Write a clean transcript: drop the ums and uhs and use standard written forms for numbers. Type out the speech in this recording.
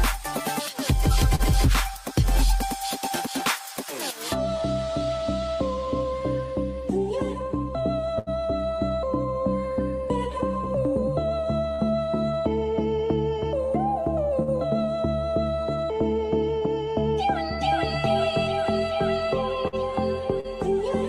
(no speech)